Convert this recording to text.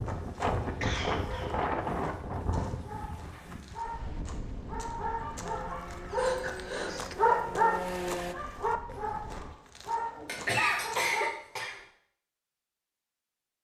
(no speech)